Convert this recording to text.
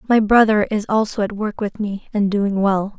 My brother is also at work with me and doing well.